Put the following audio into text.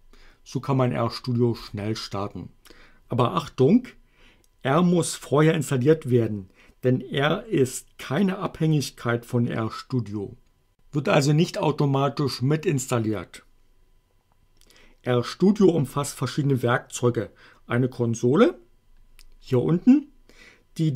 So kann man RStudio schnell starten. Aber Achtung, R muss vorher installiert werden, denn R ist keine Abhängigkeit von RStudio. Wird also nicht automatisch mit installiert. RStudio umfasst verschiedene Werkzeuge. Eine Konsole, hier unten, die